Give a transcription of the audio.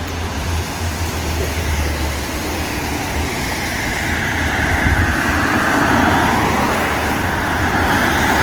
(no speech)